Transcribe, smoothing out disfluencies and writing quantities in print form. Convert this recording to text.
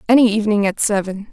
Any evening at 7.